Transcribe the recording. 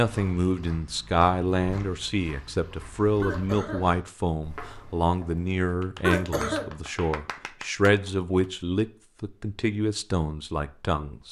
Nothing moved in sky, land, or sea except a frill of milk-white foam along the nearer angles of the shore, shreds of which licked the contiguous stones like tongues.